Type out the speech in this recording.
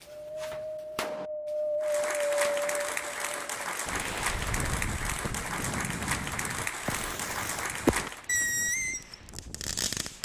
(no speech)